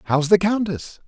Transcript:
How's the Countess?